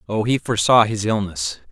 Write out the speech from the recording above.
Oh, he foresaw his illness.